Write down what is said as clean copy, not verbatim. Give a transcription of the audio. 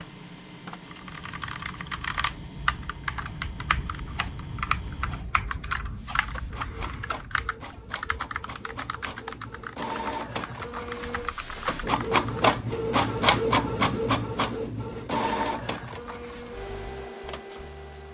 (no speech)